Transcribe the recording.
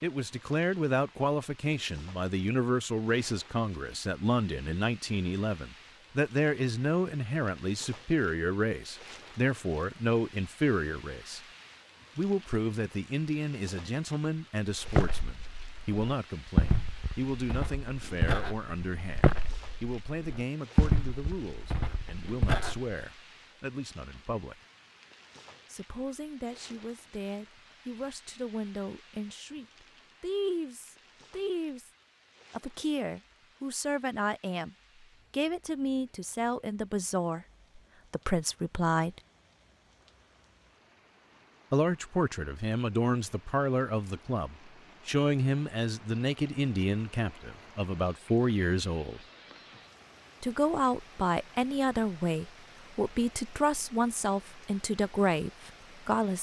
It was declared without qualification by the Universal Races Congress at London in 1911 that there is no inherently superior race, therefore no inferior race. We will prove that the Indian is a gentleman and a sportsman. He will not complain. He will do nothing unfair or underhand. He will play the game according to the rules and will not swear, at least not in public. Supposing that she was dead, he rushed to the window and shrieked, "Thieves! Thieves!" A fakir, whose servant I am, gave it to me to sell in the bazaar, the prince replied. A large portrait of him adorns the parlor of the club, showing him as the naked Indian captive of about 4 years old. To go out by any other way would be to thrust oneself into the grave. Godless